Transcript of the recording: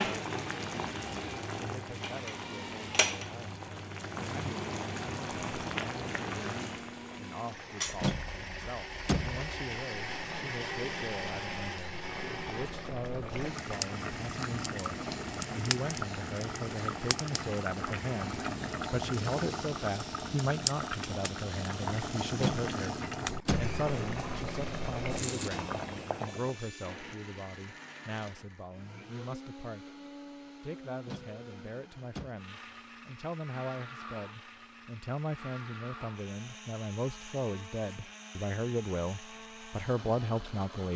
He pensado que tengo que viajar. And off he pops himself. And when she awakes, she makes great joy out of nothing. The witch saw a jewelled garland hanging in forth, and he went unto her till they had taken the sword out of her hand. But she held it so fast he might not take it out of her hand unless he should have hurt her. And suddenly she set the pommel to the ground, and drove herself through the body. Now, said Balin, we must depart. Take thou this head and bear it to my friends, and tell them how I have sped, and tell my friends in Northumberland that my most foe is dead by her good will, but her blood helps not the lady.